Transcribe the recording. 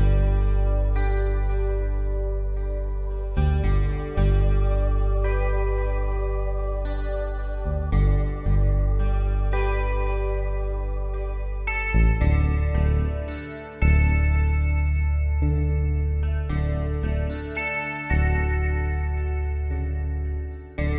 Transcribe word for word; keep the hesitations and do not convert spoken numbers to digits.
(no speech)